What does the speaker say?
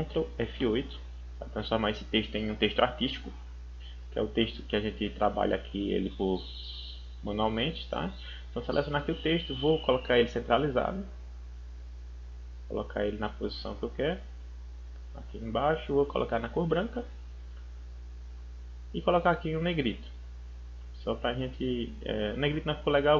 Ctrl F8 para transformar esse texto em um texto artístico, que é o texto que a gente trabalha aqui ele manualmente, tá? Então selecionar aqui o texto, vou colocar ele centralizado, colocar ele na posição que eu quero, aqui embaixo, vou colocar na cor branca e colocar aqui um negrito, só para a gente, o negrito não ficou legal,